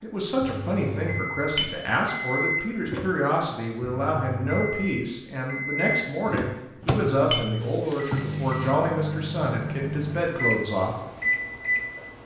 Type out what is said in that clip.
It was such a funny thing for Cresty to ask for that Peter's curiosity would allow him no peace, and the next morning he was up in the Old Orchard before jolly Mr. Sun had kicked his bedclothes off.